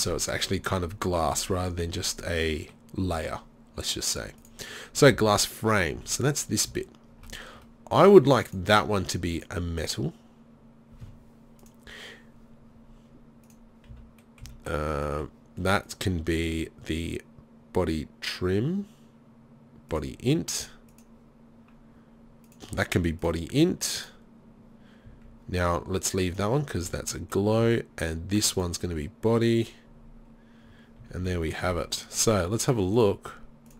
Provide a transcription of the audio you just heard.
So it's actually kind of glass rather than just a layer, let's just say. So glass frame, so that's this bit. I would like that one to be a metal. That can be the body trim, body int. That can be body int. Now let's leave that one because that's a glow, and this one's going to be body. And there we have it. So let's have a look.